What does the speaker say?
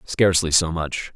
Scarcely so much.